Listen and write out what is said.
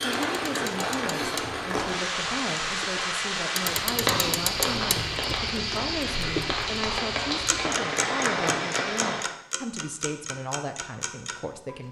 Communicating with heroes, as we look above, is going to see that my eyes are watching him. If he follows me, then I shall choose to forget all about his journey. Come to be statesmen and all that kind of thing, of course. They can